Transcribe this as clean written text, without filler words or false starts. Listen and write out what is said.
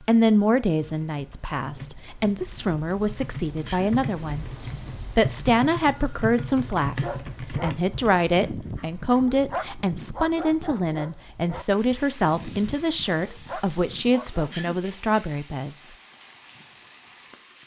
And then more days and nights passed, and this rumour was succeeded by another one, that Stana had procured some flax, and had dried it, and combed it, and spun it into linen, and sewed it herself into the shirt of which she had spoken over the strawberry beds.